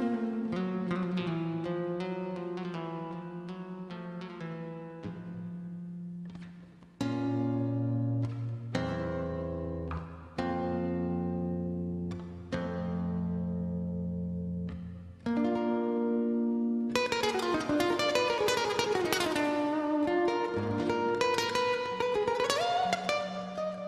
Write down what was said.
(no speech)